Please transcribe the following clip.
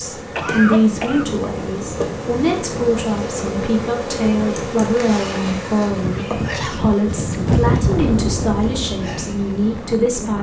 In these waterways, hornets brought up some peacock-tailed, rubber-alien coral. Polyps flattened into stylish shapes unique to this part